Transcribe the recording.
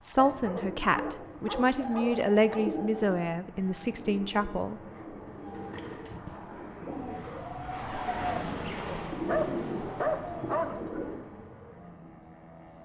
Sultan, her cat, which might have mewed Allegri's Miserere in the Sixtine Chapel.